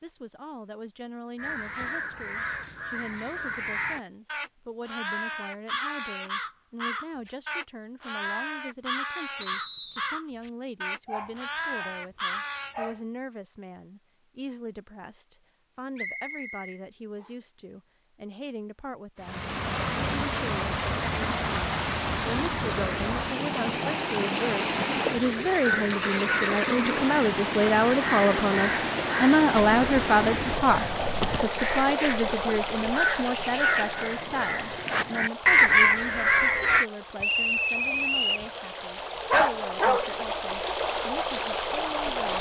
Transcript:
This was all that was generally known of her history. She had no visible friends, but what had been acquired at Highbury, and was now just returned from a long visit in the country to some young ladies who had been at school there with her. He was a nervous man, easily depressed, fond of everybody that he was used to, and hating to part with them. When this was open, Mr. Woodhouse actually observed, "It is very kind of you, Mr. Knightley, to come out at this late hour to call upon us." Emma allowed her father to talk, but supplied her visitors in a much more satisfactory style, and on the present evening had particular pleasure in sending them away happy. "Very well, Mr. Elton, and this is extremely well,